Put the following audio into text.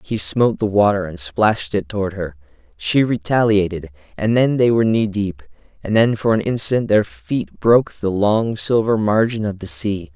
He smote the water and splashed it toward her. She retaliated, and then they were knee-deep, and then for an instant their feet broke the long silver margin of the sea.